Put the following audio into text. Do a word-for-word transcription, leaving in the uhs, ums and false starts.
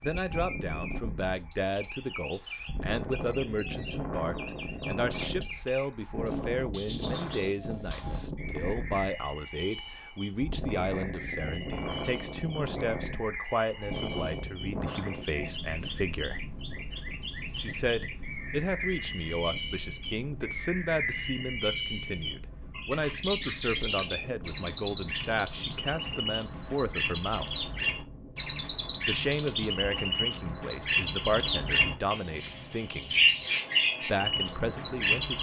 Then I dropped down from Baghdad to the Gulf, and with other merchants embarked, and our ship sailed before a fair wind many days and nights, till, by Allah's aid, we reached the island of Serendib. Takes two more steps toward quietness of light to read the human face and figure. She said, "It hath reached me, O auspicious king, that Sinbad the seaman thus continued. When I smote the serpent on the head with my golden staff, she cast the man forth of her mouth. The shame of the American drinking place is the bartender who dominates its thinking." Back and presently went his